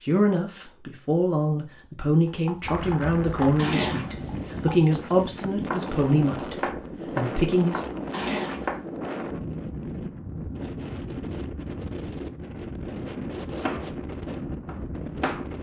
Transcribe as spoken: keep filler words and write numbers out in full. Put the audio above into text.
Sure enough, before long the pony came trotting round the corner of the street, looking as obstinate as pony might, and picking his